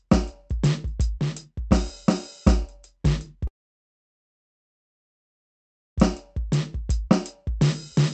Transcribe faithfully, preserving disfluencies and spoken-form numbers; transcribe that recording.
(no speech)